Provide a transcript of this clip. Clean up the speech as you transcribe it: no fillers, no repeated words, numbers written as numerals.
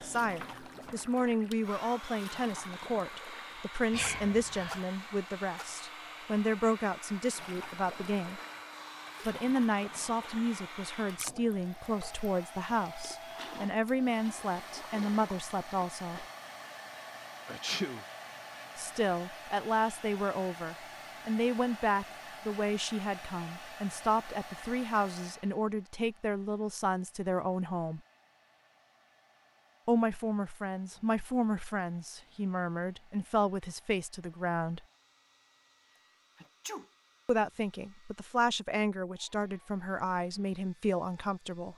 Sire, this morning we were all playing tennis in the court, the prince and this gentleman with the rest, when there broke out some dispute about the game. But in the night soft music was heard stealing close towards the house, and every man slept, and the mother slept also. Achoo! Still, at last they were over, and they went back the way she had come, and stopped at the 3 houses in order to take their little sons to their own home. "Oh, my former friends, he murmured, and fell with his face to the ground. Achoo! Without thinking, but the flash of anger which darted from her eyes made him feel uncomfortable.